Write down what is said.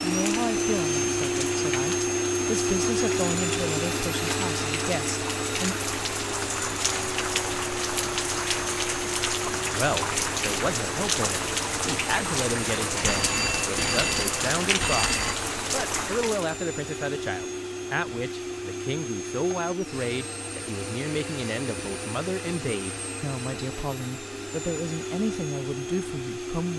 You know how I feel on that subject, said I. This business of going into another person's house as a guest, Well, there wasn't help in it. We had to let him get into bed, so he just lay sound and cried. But a little while after, the princess had a child, at which the king grew so wild with rage that he was near making an end of both mother and babe. No, my dear Pauline, but there isn't anything I wouldn't do for you. Come